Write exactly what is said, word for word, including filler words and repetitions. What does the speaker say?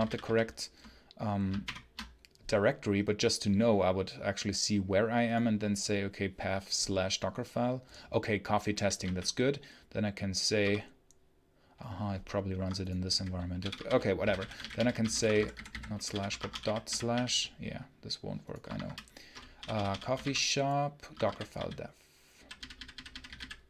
not the correct um, directory, but just to know, I would actually see where I am and then say, okay, path slash Dockerfile. Okay, coffee testing, that's good. Then I can say, uh-huh, it probably runs it in this environment. Okay, whatever. Then I can say, not slash, but dot slash. Yeah, this won't work, I know. Uh, coffee shop, Dockerfile dev.